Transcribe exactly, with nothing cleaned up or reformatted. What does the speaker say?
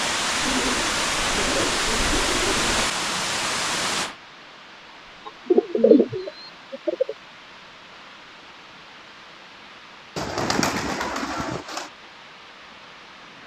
(no speech)